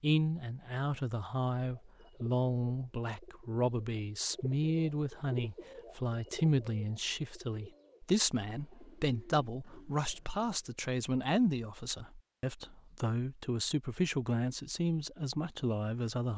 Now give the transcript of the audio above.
In and out of the hive, long black robber bees smeared with honey fly timidly and shiftily. This man, bent double, rushed past the tradesman and the officer. Left, though to a superficial glance it seems as much alive as other